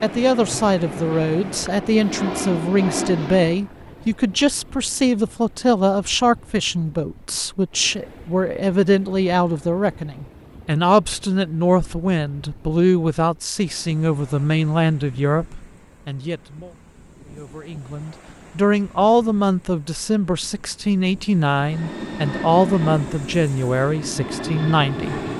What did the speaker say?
At the other side of the roads, at the entrance of Ringsted Bay, you could just perceive the flotilla of shark fishing boats, which were evidently out of the reckoning. An obstinate north wind blew without ceasing over the mainland of Europe, and yet more over England, during all the month of December 1689 and all the month of January 1690.